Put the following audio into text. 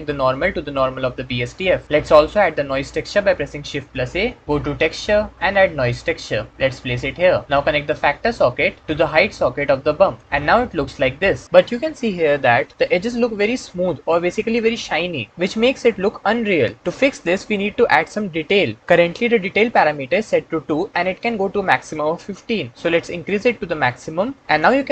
the normal to the normal of the BSDF. Let's also add the noise texture by pressing Shift+A, go to texture and add noise texture. Let's place it here. Now connect the factor socket to the height socket of the bump, and now it looks like this. But you can see here that the edges look very smooth or basically very shiny, which makes it look unreal. To fix this, we need to add some detail. Currently the detail parameter is set to 2 and it can go to maximum of 15. So let's increase it to the maximum, and now you can